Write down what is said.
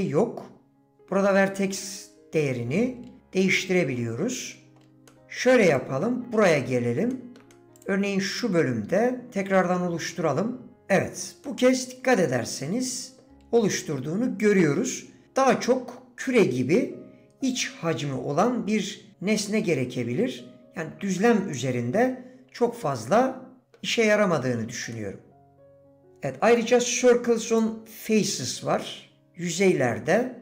yok. Burada vertex değerini değiştirebiliyoruz. Şöyle yapalım. Buraya gelelim. Örneğin şu bölümde tekrardan oluşturalım. Evet, bu kez dikkat ederseniz oluşturduğunu görüyoruz. Daha çok küre gibi iç hacmi olan bir nesne gerekebilir. Yani düzlem üzerinde çok fazla işe yaramadığını düşünüyorum. Evet, ayrıca circles on faces var. Yüzeylerde